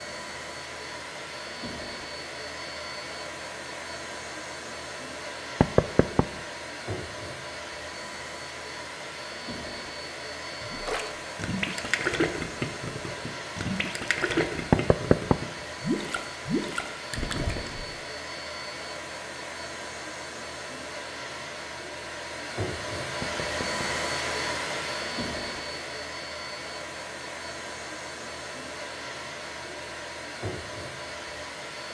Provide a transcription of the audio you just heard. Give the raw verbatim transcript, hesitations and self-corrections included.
(no speech)